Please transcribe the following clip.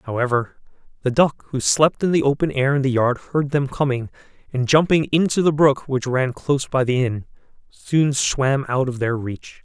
However, the duck who slept in the open air in the yard heard them coming, and jumping into the brook which ran close by the inn, soon swam out of their reach.